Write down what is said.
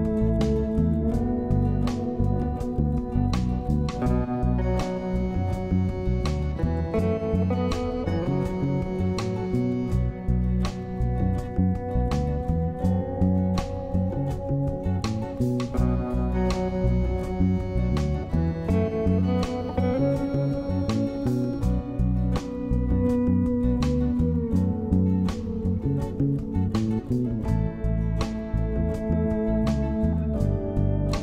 (no speech)